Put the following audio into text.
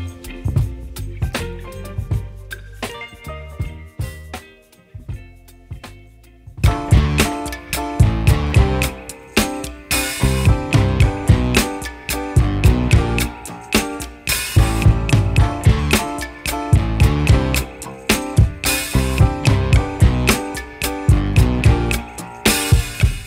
(no speech)